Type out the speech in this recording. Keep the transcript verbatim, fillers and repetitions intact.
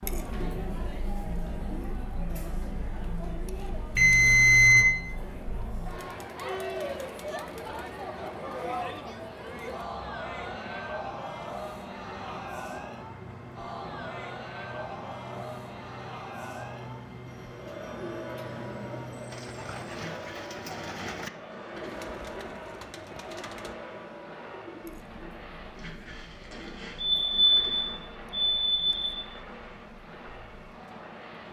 (no speech)